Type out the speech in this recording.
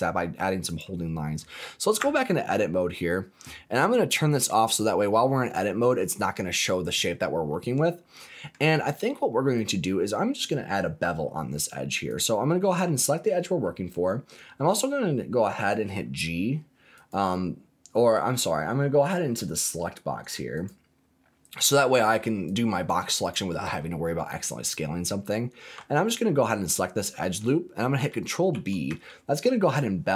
that by adding some holding lines. So let's go back into edit mode here. And I'm going to turn this off so that way while we're in edit mode, it's not going to show the shape that we're working with. And I think what we're going to do is I'm just going to add a bevel on this edge here. So I'm going to go ahead and select the edge we're working for. I'm also going to go ahead and hit G. I'm going to go ahead into the select box here. So that way I can do my box selection without having to worry about accidentally scaling something. And I'm just going to go ahead and select this edge loop, and I'm going to hit Control B. That's going to go ahead and bevel